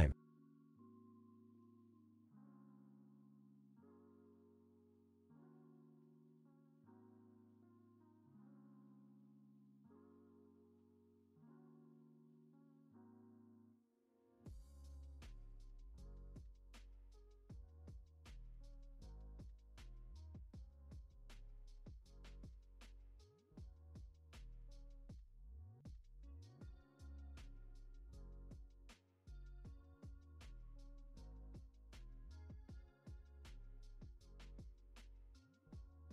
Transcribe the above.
(no speech)